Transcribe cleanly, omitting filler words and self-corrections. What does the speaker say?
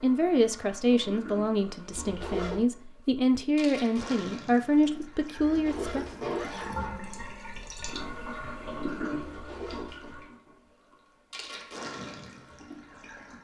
In various crustaceans belonging to distinct families, the anterior antennae are furnished with peculiar